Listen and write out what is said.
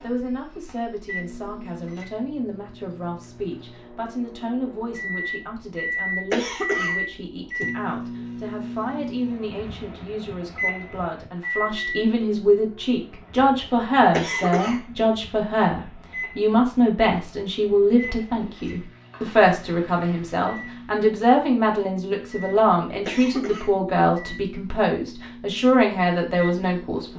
There was enough acerbity and sarcasm not only in the matter of Ralph's speech, but in the tone of voice in which he uttered it and the lips with which he eked it out, to have fired even the ancient usurer's cold blood, and flushed even his withered cheek. "Judge for her, sir, judge for her. You must know best, and she will live to thank you." The first to recover himself, and observing Madeleine's looks of alarm, entreated the poor girl to be composed, assuring her that there was no cause for